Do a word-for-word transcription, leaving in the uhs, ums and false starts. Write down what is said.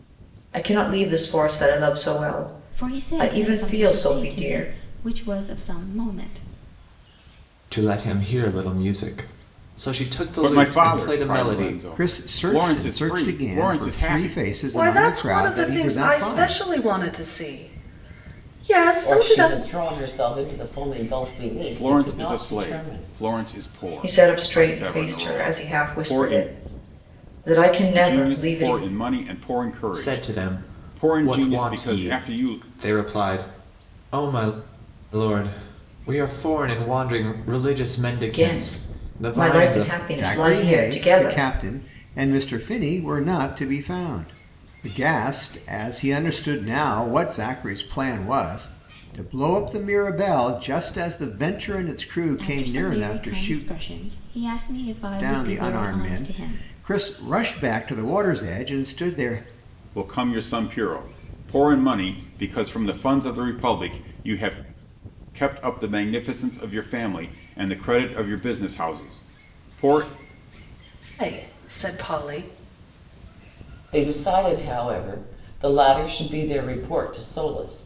I cannot leave this forest that I love so well. For he said I even feel, Sophie dear, which was of some moment. To let him hear a little music. So she took the but lute and played a melody. Chris searched Florence and searched free. again Florence for three happy. faces Why, that's one of the things I find. especially wanted to see. Yes, or she had thrown herself into the foaming gulf beneath. Florence is a slave. Determine. Florence is poor. He sat up straight and faced her as he half whispered it. That I can never genius, leave it. Poor in money and poor in courage. Said to them, poor in genius because ye? after you... They replied, O my lord, we are foreign and wandering religious mendicants. The my life and happiness lie here together. The captain and Mister Finney were not to be found. Aghast, as he understood now what Zachary's plan was, to blow up the Mirabelle just as the Venture and its crew After came near enough to shoot he asked me if I down would be the unarmed men, to him. Chris rushed back to the water's edge and stood there. Will come your son Piero, poor in money, because from the funds of the Republic you have kept up the magnificence of your family and the credit of your business houses. Poor... Hey, said Polly. They decided, however, the latter should be their report to Solus.